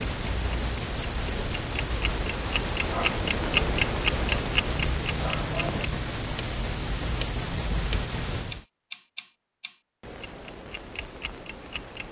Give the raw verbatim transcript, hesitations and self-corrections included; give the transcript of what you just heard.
(no speech)